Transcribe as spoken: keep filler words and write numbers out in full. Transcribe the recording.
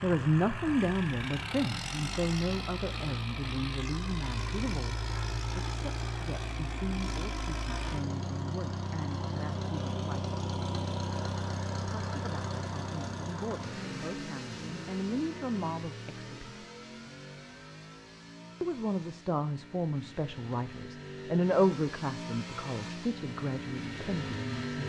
There is nothing down there but them, and so no other errand did lead the leading man to the vault, except to get the theme or creature turning in wood, and that he was white. Across to the back of the house and board, both candles, and a miniature mob of extras. He was one of the Star's former special writers, and an older classman of the college, which had graduated plenty